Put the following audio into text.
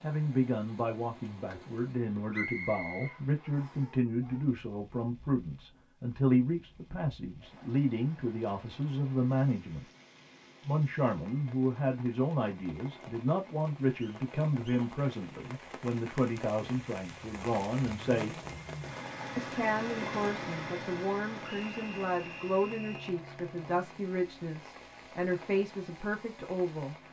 Having begun by walking backward in order to bow, Richard continued to do so from prudence, until he reached the passage leading to the offices of the management. Moncharmin, who had his own ideas, did not want Richard to come to him presently, when the 20,000 francs were gone, and say: Miss Canning Corson, but the warm crimson blood glowed in her cheeks with a dusky richness, and her face was a perfect oval.